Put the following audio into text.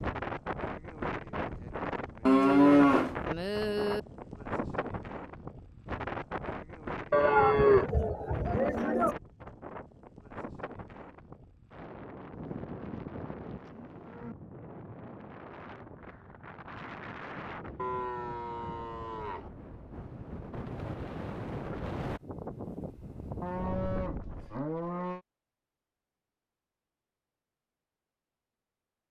Move.